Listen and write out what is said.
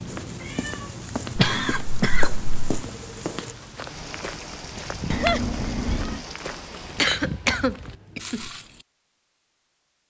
(no speech)